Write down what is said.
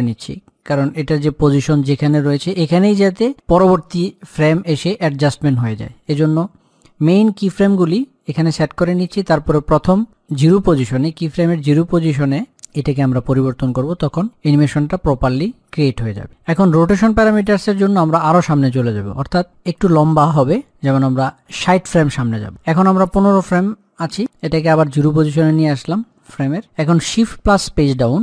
নিচ্ছি, কারণ এটার যে পজিশন যেখানে রয়েছে এখানেই যাতে পরবর্তী ফ্রেম এসে অ্যাডজাস্টমেন্ট হয়ে যায়, এজন্য মেইন কি ফ্রেমগুলি এখানে সেট করে নিচ্ছি। তারপরে প্রথম 0 পজিশনে, কি ফ্রেমের 0 পজিশনে এটাকে আমরা পরিবর্তন করব, তখন অ্যানিমেশনটা প্রপারলি ক্রিয়েট হয়ে যাবে। এখন রোটেশন প্যারামিটারসের জন্য আমরা আরো সামনে চলে যাব, অর্থাৎ একটু লম্বা হবে, যেমন আমরা 60 ফ্রেম সামনে যাব। এখন আমরা 15 ফ্রেম আছি, এটাকে আবার 0 পজিশনে নিয়ে আসলাম ফ্রেমের। এখন শিফট প্লাস পেজ ডাউন